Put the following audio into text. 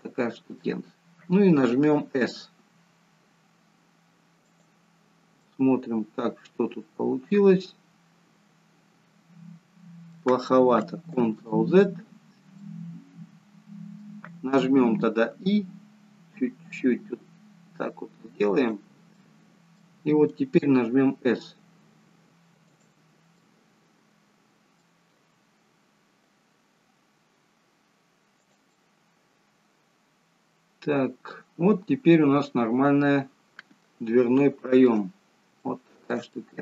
Такая студент. Ну и нажмем S. Смотрим, как, что тут получилось. Плоховато. Ctrl-Z. Нажмем тогда И. Чуть-чуть вот так вот сделаем. И вот теперь нажмем S. Так, вот теперь у нас нормальный дверной проем. Вот такая штука.